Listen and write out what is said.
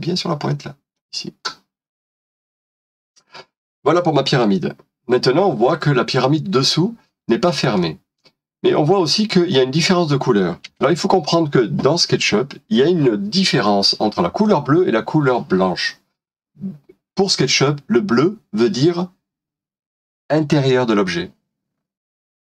bien sur la pointe, là, ici. Voilà pour ma pyramide. Maintenant, on voit que la pyramide dessous n'est pas fermée. Mais on voit aussi qu'il y a une différence de couleur. Alors, il faut comprendre que dans SketchUp, il y a une différence entre la couleur bleue et la couleur blanche. Pour SketchUp, le bleu veut dire intérieur de l'objet.